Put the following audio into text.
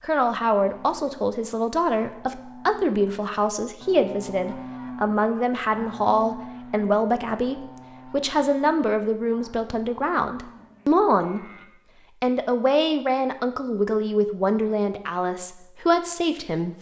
Colonel Howard also told his little daughter of other beautiful houses he had visited, among them Haddon Hall and Welbeck Abbey, which has a number of the rooms built underground. "Come on!" And away ran Uncle Wiggily with Wonderland Alice, who had saved him